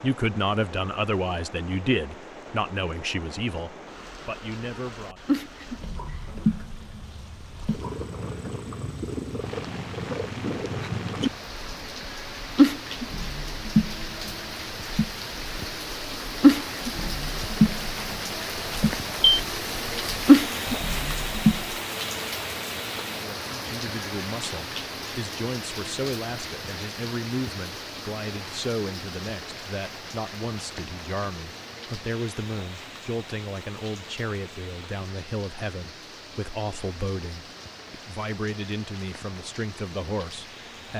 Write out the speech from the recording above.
You could not have done otherwise than you did, not knowing she was evil, but you never brought... individual muscle. His joints were so elastic and his every movement glided so into the next that not once did he jar me. But there was the moon, jolting like an old chariot wheel down the hill of heaven, with awful boding. It vibrated into me from the strength of the horse,